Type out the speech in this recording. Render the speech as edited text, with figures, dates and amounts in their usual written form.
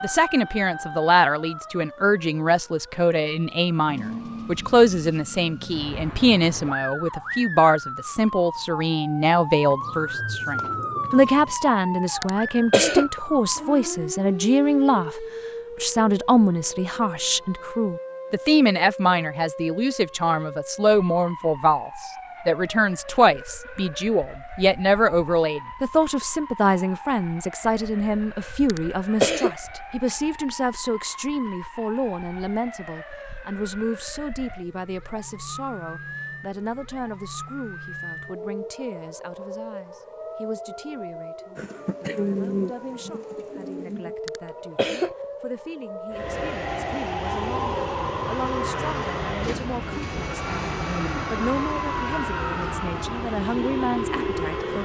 The second appearance of the latter leads to an urging restless coda in A minor, which closes in the same key and pianissimo with a few bars of the simple, serene, now veiled first string. From the cab stand in the square came distinct hoarse voices and a jeering laugh, which sounded ominously harsh and cruel. The theme in F minor has the elusive charm of a slow, mournful valse that returns twice, bejeweled, yet never overlaid. The thought of sympathizing friends excited in him a fury of mistrust. He perceived himself so extremely forlorn and lamentable, and was moved so deeply by the oppressive sorrow that another turn of the screw, he felt, would bring tears out of his eyes. He was deteriorating. However, would have been shocked had he neglected that duty, for the feeling he experienced really was a longing stronger and a little more complex than that, but no more reprehensible in its nature than a hungry man's appetite for